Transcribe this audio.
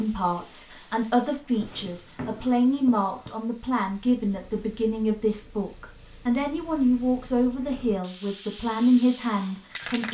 parts and other features are plainly marked on the plan given at the beginning of this book, and anyone who walks over the hill with the plan in his hand can